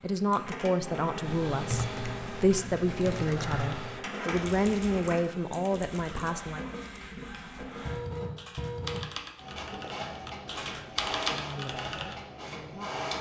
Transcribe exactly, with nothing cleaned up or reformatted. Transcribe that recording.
It is not the force that ought to rule us, this that we feel for each other. It would rend me away from all that my past life.